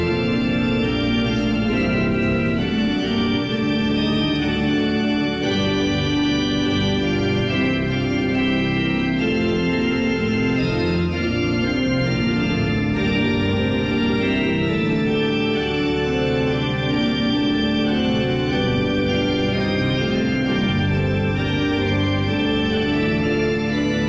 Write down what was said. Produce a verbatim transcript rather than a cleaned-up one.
(no speech)